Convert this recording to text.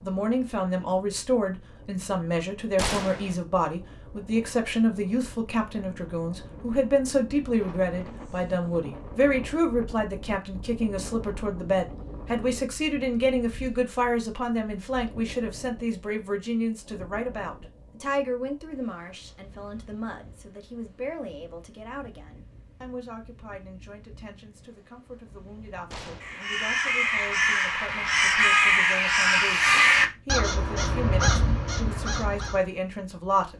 The morning found them all restored, in some measure, to their former ease of body, with the exception of the youthful captain of dragoons, who had been so deeply regretted by Dunwoodie. "Very true," replied the captain, kicking a slipper toward the bed. "Had we succeeded in getting a few good fires upon them in flank, we should have sent these brave Virginians to the right about." The tiger went through the marsh and fell into the mud, so that he was barely able to get out again. Time was occupied in joint attentions to the comfort of the wounded officer, and the doctor retired to an apartment prepared for his own accommodation. Here, within a few minutes, he was surprised by the entrance of Lawton.